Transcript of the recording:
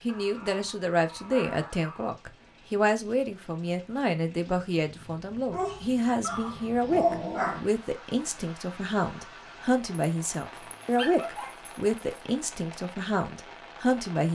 He knew that I should arrive today at 10 o'clock. He was waiting for me at 9 at the Barrière de Fontainebleau. He has been here a week, with the instinct of a hound, hunting by himself. Here a week, with the instinct of a hound, hunting by himself.